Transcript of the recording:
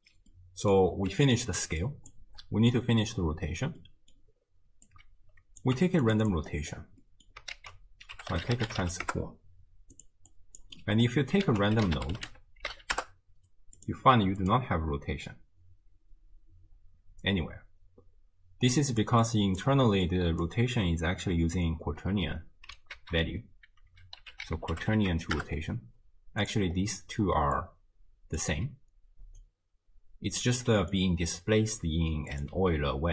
So we finish the scale. We need to finish the rotation. We take a random rotation. So I take a transform. And if you take a random node, you find you do not have rotation anywhere. This is because internally the rotation is actually using quaternion value. So quaternion to rotation. Actually, these two are the same. It's just being displaced in an Euler way.